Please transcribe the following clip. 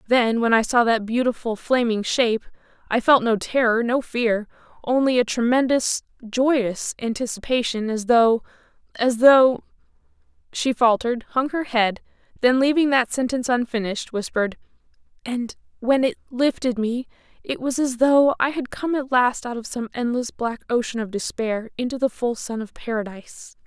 Then, when I saw that beautiful flaming shape, I felt no terror, no fear, only a tremendous, joyous anticipation, as though... She faltered, hung her head, then leaving that sentence unfinished, whispered, "And when it lifted me, it was as though I had come at last out of some endless black ocean of despair into the full sun of paradise."